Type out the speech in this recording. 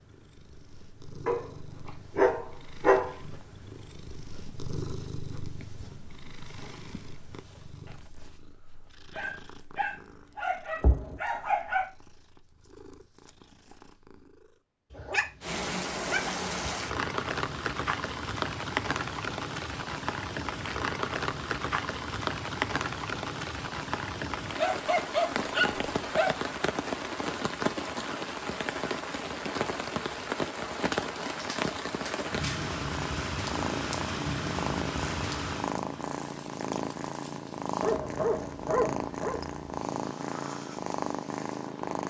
(no speech)